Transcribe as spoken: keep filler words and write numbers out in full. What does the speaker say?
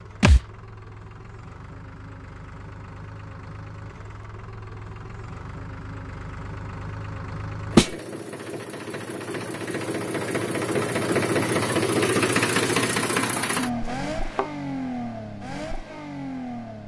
(no speech)